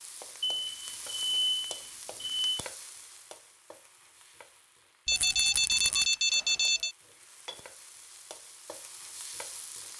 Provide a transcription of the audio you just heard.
(no speech)